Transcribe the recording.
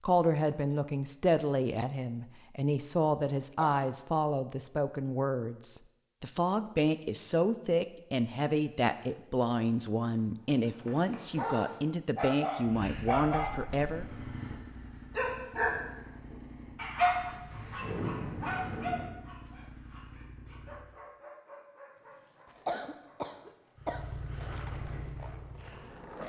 Calder had been looking steadily at him, and he saw that his eyes followed the spoken words. The fog bank is so thick and heavy that it blinds one, and if once you got into the bank, you might wander forever.